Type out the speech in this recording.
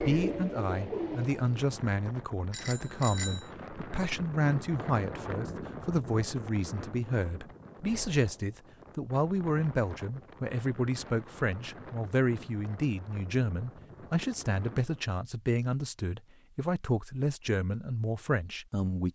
He and I and the unjust man in the corner tried to calm them, but passion ran too high at first for the voice of reason to be heard. B suggested that while we were in Belgium, where everybody spoke French, while very few indeed knew German, I should stand a better chance of being understood if I talked less German and more French.